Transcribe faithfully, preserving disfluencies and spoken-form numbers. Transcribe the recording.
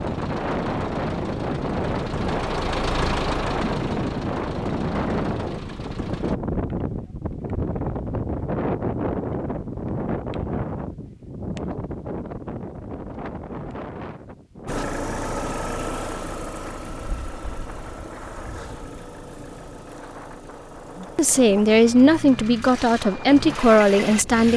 The same, there is nothing to be got out of empty quarreling and standing